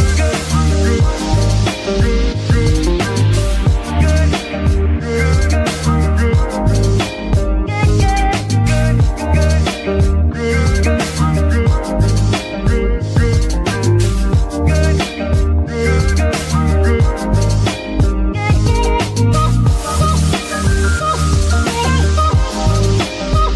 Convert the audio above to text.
(no speech)